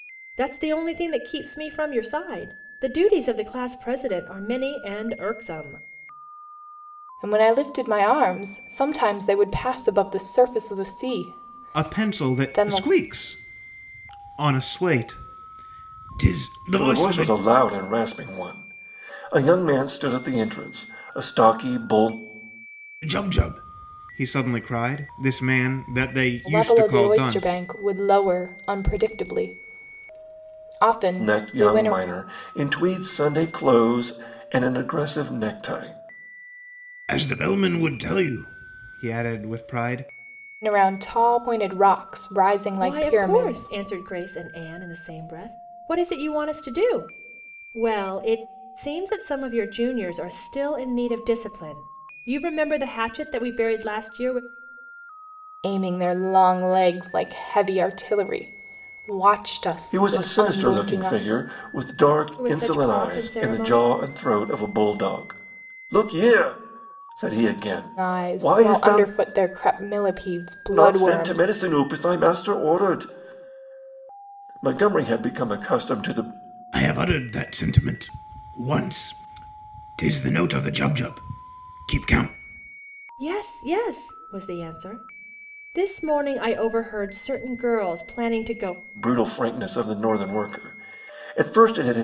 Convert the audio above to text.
That's the only thing that keeps me from your side. The duties of the class president are many and irksome." "And when I lifted my arms, sometimes they would pass above the surface of the sea." "A pencil that squeaks on a slate. 'Tis the voice of a loud and rasping one. A young man stood at the entrance, a stocky, bold... Jub," he suddenly cried, this man that they used to call Dunce. The oyster bank would lower unpredictably. Often that young miner in tweed Sunday clothes and an aggressive necktie. "As the bellman would tell you," he added with pride. "Around tall pointed rocks rising like pyramids." "Why, of course," answered Grace and Anne in the same breath. "What is it you want us to do?" "Well, it seems that some of your juniors are still in need of discipline. You remember the hatchet that we buried last year with..." Aiming their long legs like heavy artillery, watched us. He was a sinister-looking figure with dark, insolent eyes and the jaw and throat of a bulldog. "Look here," said he again. Eyes, "why while underfoot there crept millipedes, bloodworms." "Not sent to medicine oop as thy master ordered." Montgomery had become accustomed to the... "I have uttered that sentiment once. 'Tis the note of the Jub. Keep count." Yes, was the answer. "This morning I overheard certain girls planning to go..." Brutal frankness of the northern worker. At first it had